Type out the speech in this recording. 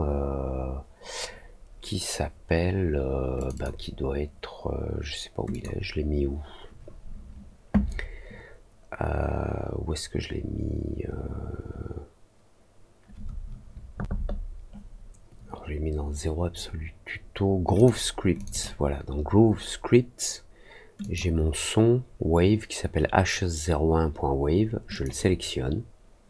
qui s'appelle, qui doit être, je sais pas où il est, je l'ai mis où? Où est-ce que je l'ai mis? Alors je l'ai mis dans 0 absolu tuto, Groove Script. Voilà, dans Groove Script, j'ai mon son Wave qui s'appelle h01.wave. Je le sélectionne